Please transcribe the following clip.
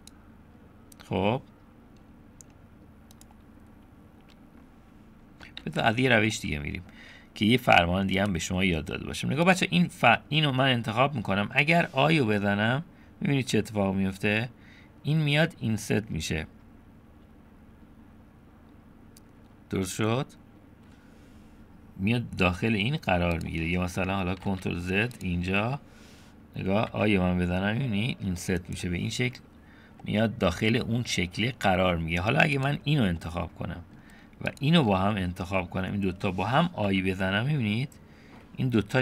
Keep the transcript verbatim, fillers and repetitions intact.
خب از یه روش دیگه میریم که یه فرمان دیگه هم به شما یاد داده باشم. نگاه بچه این ف... اینو من انتخاب میکنم. اگر آیو بزنم میبینید چه اتفاق میفته. این میاد اینست میشه. درست شد؟ میاد داخل این قرار میگیره. یا مثلا حالا کنترل زد اینجا نگاه آیو من بزنم میبینی اینست میشه. به این شکل میاد داخل اون شکلی قرار میگیره. حالا اگه من اینو انتخاب کنم و اینو با هم انتخاب کنم، این دوتا با هم آی بزنم، میبینید این دوتا